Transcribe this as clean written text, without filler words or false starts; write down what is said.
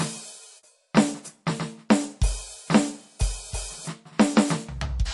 (no speech)